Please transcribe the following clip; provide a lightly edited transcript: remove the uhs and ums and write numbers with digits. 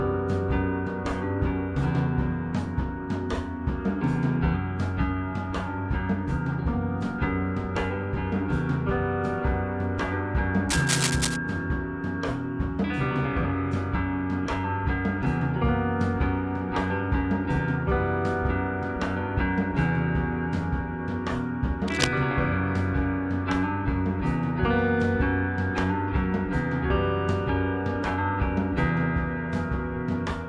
(no speech)